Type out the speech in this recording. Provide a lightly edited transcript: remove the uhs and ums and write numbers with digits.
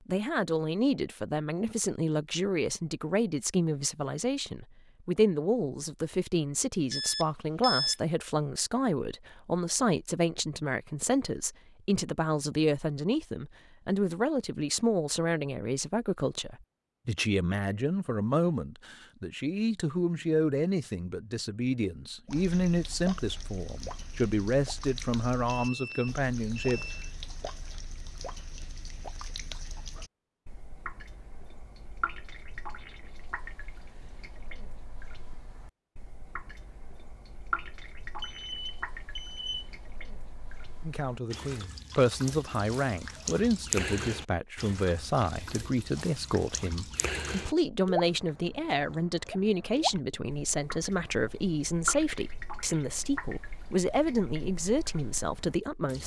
They had all they needed for their magnificently luxurious and degraded scheme of civilization. Within the walls of the 15 cities of sparkling glass they had flung skyward, on the sites of ancient American centres, into the bowels of the earth underneath them, and with relatively small surrounding areas of agriculture. Did she imagine for a moment that she, to whom she owed anything but disobedience, even in its simplest form, should be wrested from her arms of companionship? Encounter the Queen. Persons of high rank were instantly dispatched from Versailles to greet and escort him. Complete domination of the air rendered communication between these centres a matter of ease and safety. In the steeple was evidently exerting himself to the utmost.